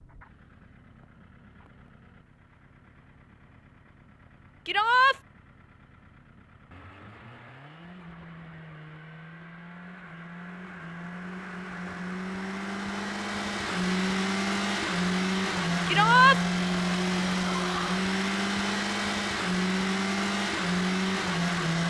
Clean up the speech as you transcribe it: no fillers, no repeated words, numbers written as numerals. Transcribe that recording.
Get off! Get off!